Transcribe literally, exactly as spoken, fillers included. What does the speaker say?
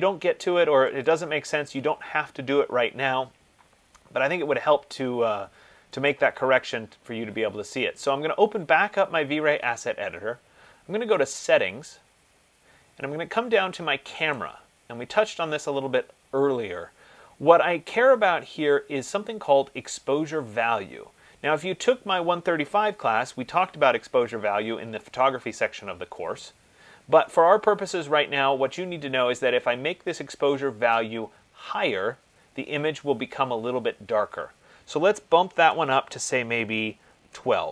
don't get to it or it doesn't make sense, you don't have to do it right now. But I think it would help to, uh, to make that correction for you to be able to see it. So I'm going to open back up my V-Ray Asset Editor. I'm going to go to Settings, and I'm going to come down to my camera. And we touched on this a little bit earlier. What I care about here is something called exposure value. Now, if you took my one thirty-five class, we talked about exposure value in the photography section of the course. But for our purposes right now, what you need to know is that if I make this exposure value higher, the image will become a little bit darker. So let's bump that one up to say maybe twelve.